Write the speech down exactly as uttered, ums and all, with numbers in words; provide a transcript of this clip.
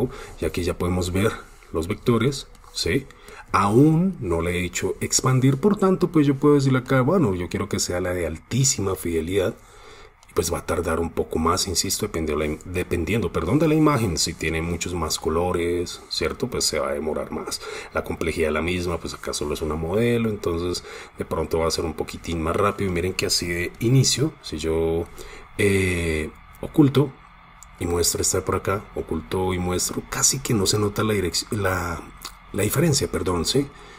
y aquí ya podemos ver los vectores, ¿sí? Aún no le he hecho expandir, por tanto, pues yo puedo decirle acá, bueno, yo quiero que sea la de altísima fidelidad, y pues va a tardar un poco más, insisto, dependiendo, dependiendo perdón, de la imagen. Si tiene muchos más colores, ¿cierto? Pues se va a demorar más. La complejidad es la misma, pues acá solo es una modelo, entonces de pronto va a ser un poquitín más rápido. Y miren que así de inicio, si yo eh, oculto y muestro esta por acá, oculto y muestro, casi que no se nota la dirección, la... La diferencia, perdón, ¿sí?